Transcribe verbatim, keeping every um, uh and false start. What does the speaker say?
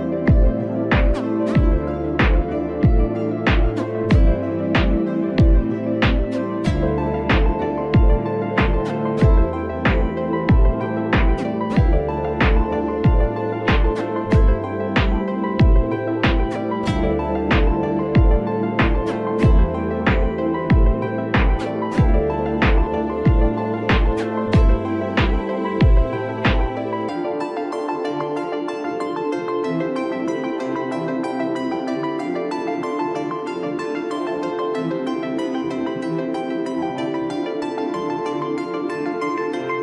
(no speech)